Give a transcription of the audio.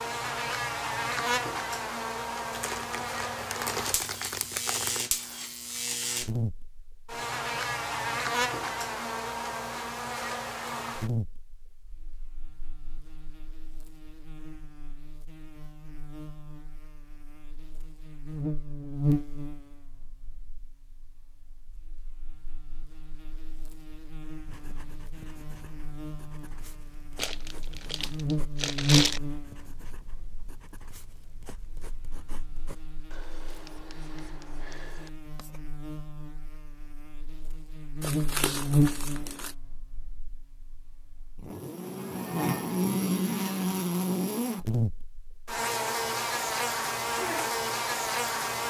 (no speech)